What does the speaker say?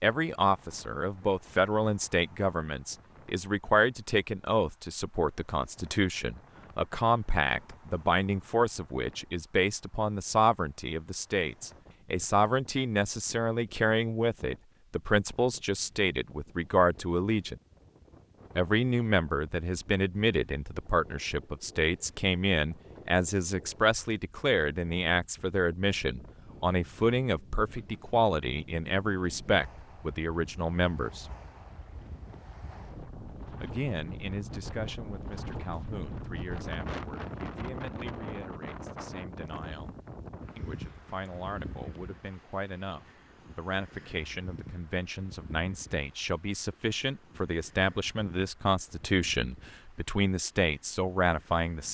Every officer of both federal and state governments is required to take an oath to support the Constitution, a compact, the binding force of which is based upon the sovereignty of the states, a sovereignty necessarily carrying with it the principles just stated with regard to allegiance. Every new member that has been admitted into the partnership of states came in, as is expressly declared in the acts for their admission, on a footing of perfect equality in every respect with the original members. Again, in his discussion with Mr. Calhoun 3 years afterward, he vehemently reiterates the same denial. Language of the final article would have been quite enough. The ratification of the conventions of 9 states shall be sufficient for the establishment of this Constitution between the states so ratifying the